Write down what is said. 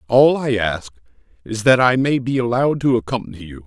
All I ask is that I may be allowed to accompany you.